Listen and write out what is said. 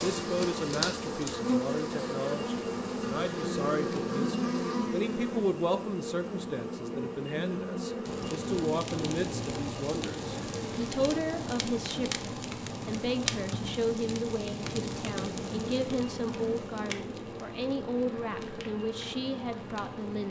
This boat is a masterpiece of modern technology, and I'd be sorry to lose it. Many people would welcome the circumstances that have been handed us, just to walk in the midst of these wonders. He told her of his shipwreck, and begged her to show him the way to the town, and give him some old garment, or any old rack in which she had brought the linen.